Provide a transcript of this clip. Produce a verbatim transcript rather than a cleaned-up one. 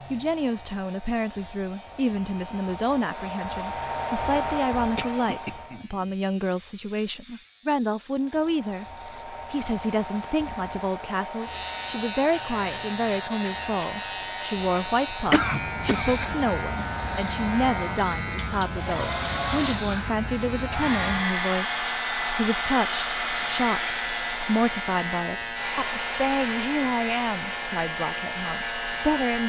Eugenio's tone apparently threw, even to Miss Miller's own apprehension, a slightly ironical light upon the young girl's situation. Randolph wouldn't go either. He says he doesn't think much of old castles. She was very quiet and very comme il faut. She wore white puffs, she spoke to no one, and she never dined at a table d'hôte. Winterbourne fancied there was a tremor in her voice. He was touched, shocked, mortified by it. "Oh, dang, here I am!" cried Black Hat Mouse. "Better and